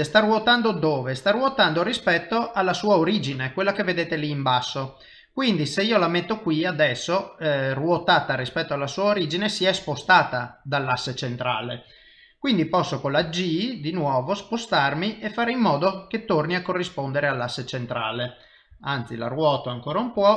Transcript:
sta ruotando dove? Sta ruotando rispetto alla sua origine, quella che vedete lì in basso. Quindi se io la metto qui adesso, ruotata rispetto alla sua origine, si è spostata dall'asse centrale. Quindi posso con la G di nuovo spostarmi e fare in modo che torni a corrispondere all'asse centrale. Anzi, la ruoto ancora un po'.